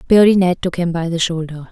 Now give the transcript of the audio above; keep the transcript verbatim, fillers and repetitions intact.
Perry Ned took him by the shoulder.